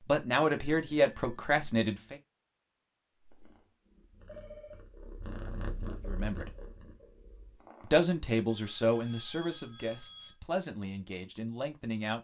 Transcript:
but now it appeared he had procrastinated fate. He remembered. A dozen tables or so in the service of guests pleasantly engaged in lengthening out